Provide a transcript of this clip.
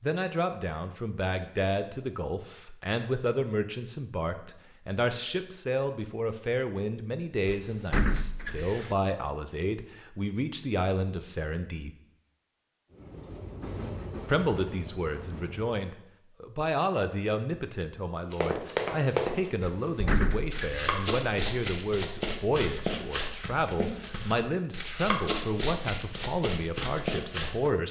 Then I dropped down from Bagdad to the Gulf, and with other merchants embarked, and our ship sailed before a fair wind many days and nights, till, by Allah's aid, we reached the island of Serendib. Trembled at these words, and rejoined, By Allah the Omnipotent, O my lord, I have taken a loathing to wayfare, and when I hear the words voyage or travel, my limbs tremble for what hath befallen me of hardships and horrors.